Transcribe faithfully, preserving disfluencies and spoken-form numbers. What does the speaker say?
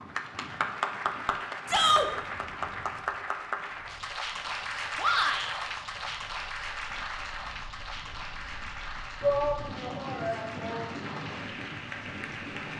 Don't! Why?